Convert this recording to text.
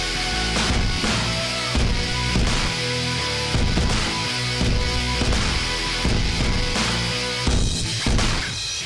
(no speech)